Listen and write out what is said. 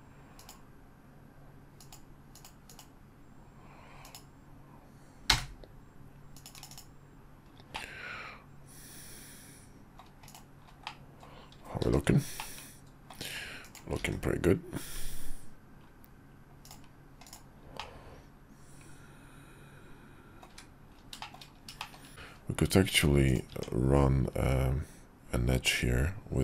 How are we looking? Looking pretty good. We could actually run an edge here with